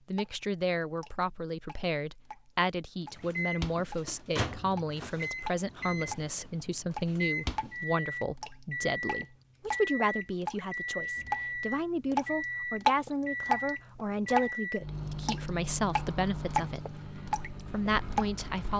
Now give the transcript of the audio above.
The mixture there were properly prepared. Added heat would metamorphose it calmly from its present harmlessness into something new, wonderful, deadly. Which would you rather be if you had the choice? Divinely beautiful, or dazzlingly clever, or angelically good? Keep for myself the benefits of it. From that point, I followed